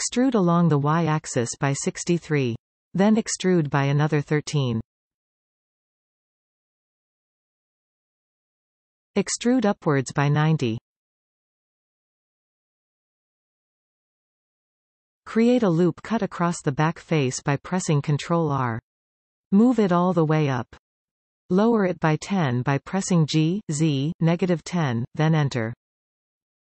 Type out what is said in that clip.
Extrude along the y-axis by 63. Then extrude by another 13. Extrude upwards by 90. Create a loop cut across the back face by pressing Ctrl-R. Move it all the way up. Lower it by 10 by pressing G, Z, -10, then enter.